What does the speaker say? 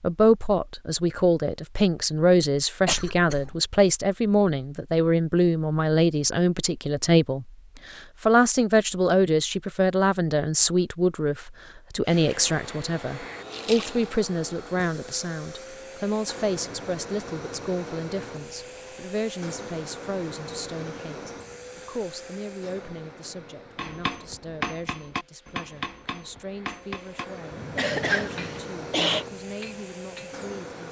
A beau pot, as we called it, of pinks and roses freshly gathered, was placed every morning that they were in bloom on my lady's own particular table. For lasting vegetable odours she preferred lavender and sweet woodroof to any extract whatever. All three prisoners looked round at the sound. Clement's face expressed little but scornful indifference, but Virginie's face froze into stony hate. Of course, the mere reopening of the subject was enough to stir Virginie to displeasure, in a strange feverish way, and Virginie too, whose name he would not have breathed in